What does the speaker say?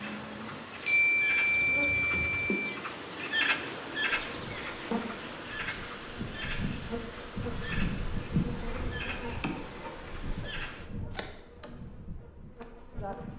Got it.